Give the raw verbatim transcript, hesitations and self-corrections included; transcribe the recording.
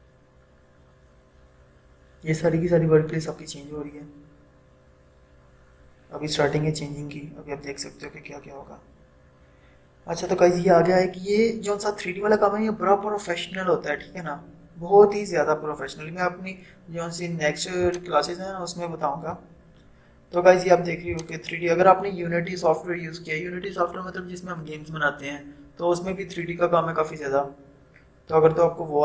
ये सारी की सारी वर्क प्लेस आपकी चेंज हो रही है। अभी स्टार्टिंग है चेंजिंग की, अभी आप देख सकते हो कि क्या क्या होगा। अच्छा तो गाइस ये आ गया है कि ये जो सा थ्री डी वाला काम है ये बड़ा प्रोफेशनल होता है, ठीक है ना, बहुत ही ज़्यादा प्रोफेशनल। मैं अपनी जो सी नेक्स्ट क्लासेस हैं उसमें बताऊंगा। तो गाइस ये आप देख रही हो कि थ्री डी, अगर आपने यूनिटी सॉफ्टवेयर यूज़ किया, यूनिटी सॉफ्टवेयर मतलब जिसमें हम गेम्स बनाते हैं, तो उसमें भी थ्री डी का काम है काफ़ी ज़्यादा। तो अगर तो आपको वो